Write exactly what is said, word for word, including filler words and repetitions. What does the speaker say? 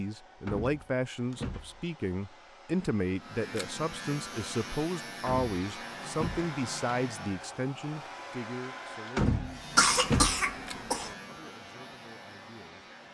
in the like fashions of speaking, intimate that the substance is supposed always something besides the extension, figure, solidity,